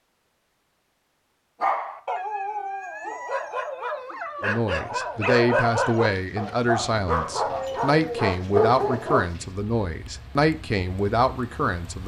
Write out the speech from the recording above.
A noise. The day passed away in utter silence. Night came without recurrence of the noise. Night came without recurrence of the